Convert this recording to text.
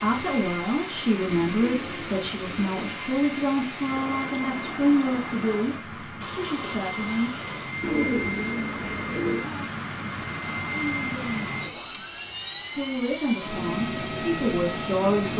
After a while, she remembered that she was now a fully grown frog and had spring work to do, and she said to him, who lived in the pond. People were sorry for